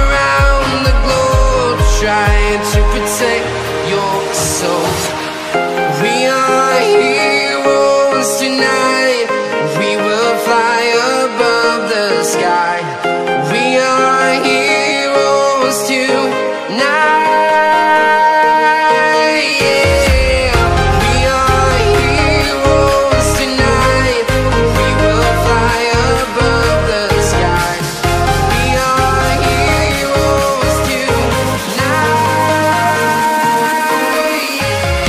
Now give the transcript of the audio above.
around the globe, trying to protect your soul. We are heroes tonight. We will fly above the sky. We are heroes tonight.